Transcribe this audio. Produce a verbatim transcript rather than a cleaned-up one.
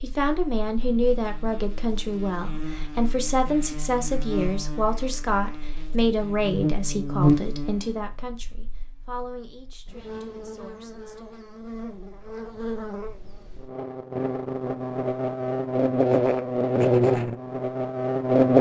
He found a man who knew that rugged country well, and for seven successive years Walter Scott made a raid, as he called it, into that country, following each stream to its source and storing